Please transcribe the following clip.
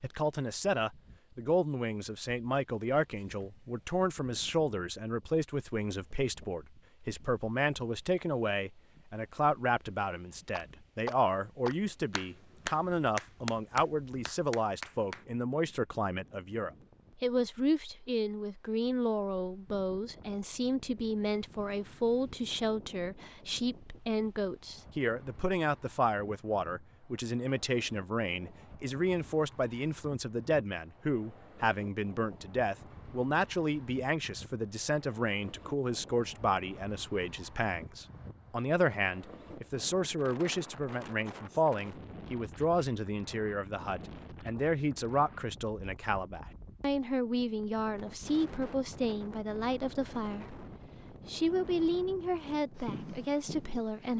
At Caltanissetta, the golden wings of St. Michael the Archangel were torn from his shoulders and replaced with wings of pasteboard. His purple mantle was taken away and a clout wrapped about him instead. They are, or used to be, common enough among outwardly civilized folk in the moister climate of Europe. It was roofed in with green laurel boughs and seemed to be meant for a fold to shelter sheep and goats. Here, the putting out the fire with water, which is an imitation of rain, is reinforced by the influence of the dead man, who, having been burnt to death, will naturally be anxious for the descent of rain to cool his scorched body and assuage his pangs. On the other hand, if the sorcerer wishes to prevent rain from falling, he withdraws into the interior of the hut, and there heats a rock crystal in a calabash. Find her weaving yarn of sea purple stain by the light of the fire. She will be leaning her head back against a pillar and